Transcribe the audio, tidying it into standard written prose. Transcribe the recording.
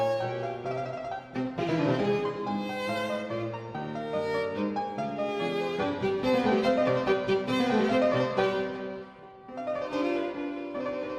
(no speech)